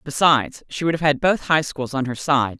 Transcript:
Besides, she would have had both high schools on her side,